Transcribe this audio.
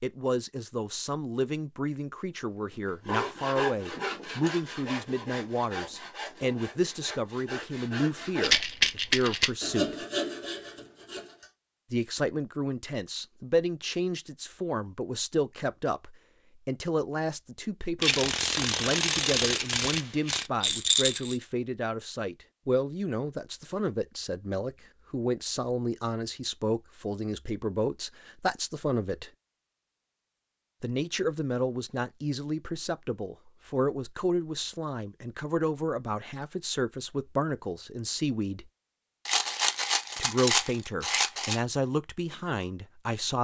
It was as though some living, breathing creature were here, not far away, moving through these midnight waters. And with this discovery there came a new fear, the fear of pursuit. The excitement grew intense. The betting changed its form, but was still kept up, until at last the two paper boats seemed blended together in one dim spot which gradually faded out of sight. "Well, you know, that's the fun of it," said Melick, who went solemnly on as he spoke, folding his paper boats. "That's the fun of it." The nature of the metal was not easily perceptible, for it was coated with slime and covered over about half its surface with barnacles and seaweed. To grow fainter, and as I looked behind, I saw